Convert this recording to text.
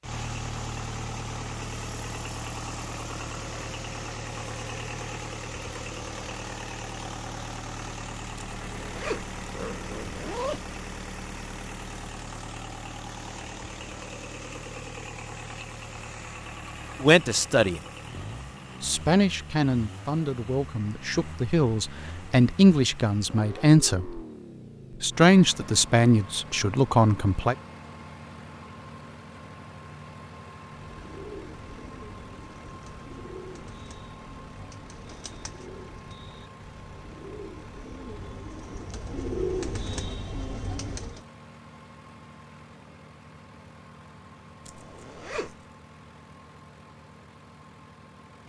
Went to study. Spanish cannon thundered a welcome that shook the hills, and English guns made answer. Strange that the Spaniards should look on complacent.